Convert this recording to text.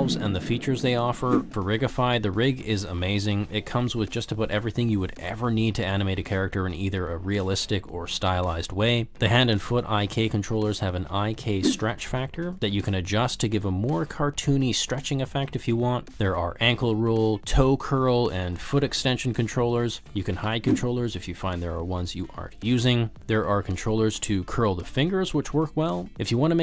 and the features they offer. For Rigify, the rig is amazing. It comes with just about everything you would ever need to animate a character in either a realistic or stylized way. The hand and foot IK controllers have an IK stretch factor that you can adjust to give a more cartoony stretching effect if you want. There are ankle roll, toe curl, and foot extension controllers. You can hide controllers if you find there are ones you aren't using. There are controllers to curl the fingers, which work well. If you want to make